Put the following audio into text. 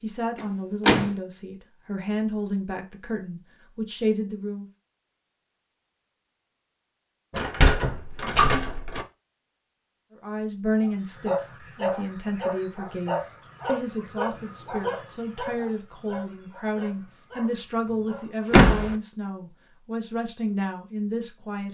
She sat on the little window seat, her hand holding back the curtain which shaded the room. Her eyes burning and stiff with the intensity of her gaze. His exhausted spirit, so tired of cold and crowding and the struggle with the ever-falling snow, was resting now in this quiet